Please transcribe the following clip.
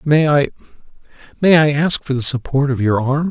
May I ask for the support of your arm?